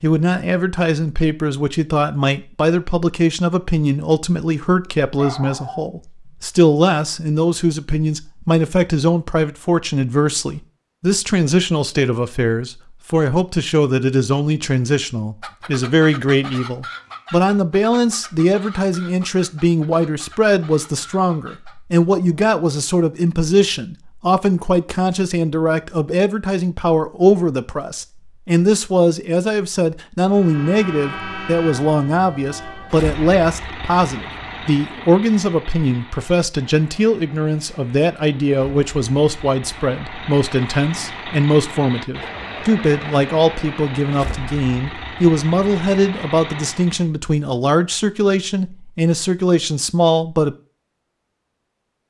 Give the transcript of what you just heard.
He would not advertise in papers which he thought might, by their publication of opinion, ultimately hurt capitalism as a whole. Still less in those whose opinions might affect his own private fortune adversely. This transitional state of affairs, for I hope to show that it is only transitional, is a very great evil. But on the balance, the advertising interest being wider spread was the stronger, and what you got was a sort of imposition, often quite conscious and direct, of advertising power over the press. And this was, as I have said, not only negative, that was long obvious, but at last positive. The organs of opinion professed a genteel ignorance of that idea which was most widespread, most intense, and most formative. Stupid, like all people given up to gain, he was muddle-headed about the distinction between a large circulation and a circulation small but